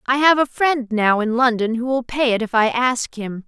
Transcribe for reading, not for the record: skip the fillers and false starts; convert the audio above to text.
I have a friend now in London who will pay it if I ask him.